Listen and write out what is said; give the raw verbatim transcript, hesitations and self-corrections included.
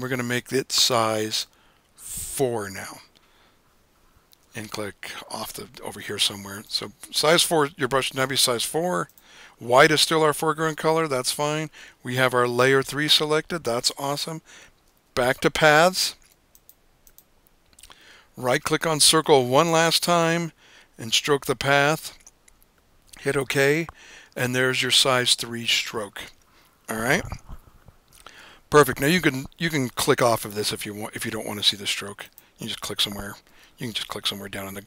We're going to make it size four now. And click off the over here somewhere. So size four, your brush now be size four. White is still our foreground color, that's fine. We have our layer three selected, that's awesome. Back to paths. Right click on circle one last time and stroke the path. Hit OK, and there's your size three stroke. Alright? Perfect. Now you can you can click off of this if you want if you don't want to see the stroke. You just click somewhere. You can just click somewhere down in the